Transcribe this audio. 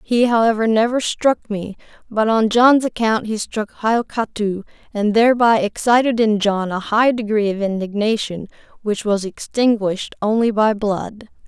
He, however, never struck me, but on John's account he struck Hielkatu, and thereby excited in John a high degree of indignation, which was extinguished only by blood.